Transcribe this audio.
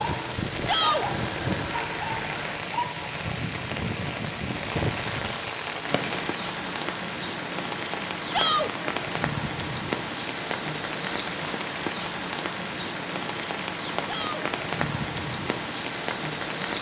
(no speech)